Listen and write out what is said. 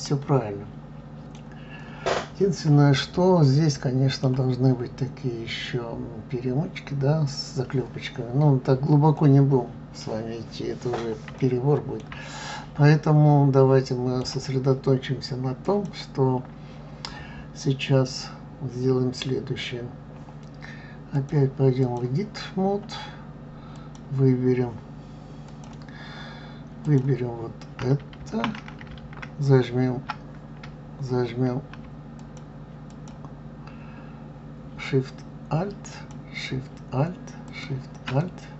Все правильно. Единственное, что здесь, конечно, должны быть такие еще перемычки, да, с заклепочками. Ну, так глубоко не будем с вами идти, это уже перебор будет. Поэтому давайте мы сосредоточимся на том, что сейчас сделаем следующее. Опять пойдем в Edit мод, выберем вот это, зажмем Shift-Alt,